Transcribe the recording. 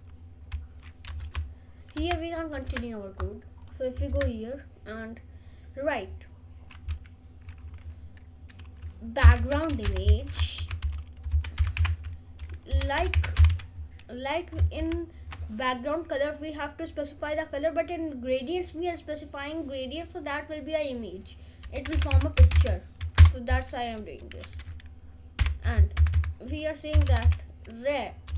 Here we can continue our code. So if we go here and write background image, like in background color we have to specify the color, but in gradients we are specifying gradient, so that will be an image. It will form a picture. So that's why I am doing this. And we are saying that